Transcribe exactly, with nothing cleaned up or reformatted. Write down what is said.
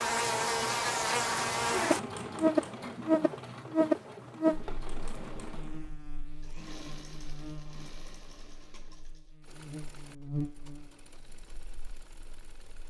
(no speech)